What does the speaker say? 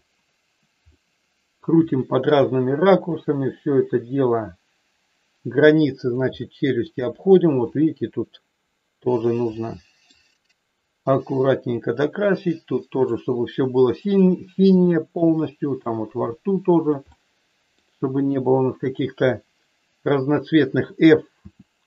Крутим под разными ракурсами все это дело. Границы, значит, челюсти обходим. Вот видите, тут тоже нужно аккуратненько докрасить. Тут тоже, чтобы все было синее полностью. Там вот во рту тоже. Чтобы не было у нас каких-то разноцветных F